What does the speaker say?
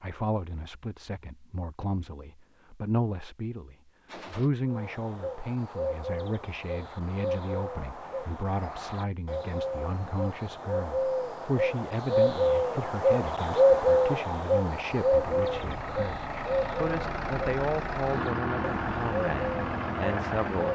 I followed in a split second, more clumsily, but no less speedily, bruising my shoulder painfully as I ricocheted from the edge of the opening and brought up sliding against the unconscious girl, for she evidently had hit her head against the partition within the ship into which she had crashed. I noticed that they all called one another comrade, and several